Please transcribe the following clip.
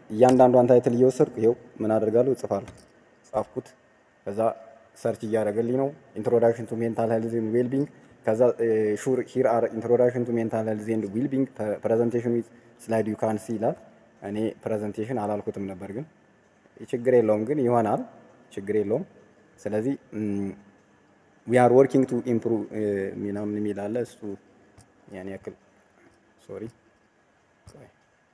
እያንዳንዷን ታይትል እየወሰድኩ ይሄው ምን አደርጋለሁ ጽፋለሁ ጻፍኩት ከዛ ሰርች እያደረገልኝ ነው introduction to mental health and well-being ከዛ sure here are introduction to mental health and well-being presentation with slide you can see ይላል እኔ presentation አላልኩትም ነበር ግን ችግር የለውም ግን ይሆናል ችግር የለውም ስለዚህ we are working to improve ምናምን የሚላል እሱ ያኔ ያክል sorry